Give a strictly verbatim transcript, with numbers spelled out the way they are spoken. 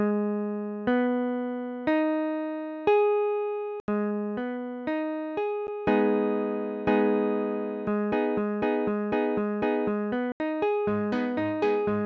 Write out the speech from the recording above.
(no speech)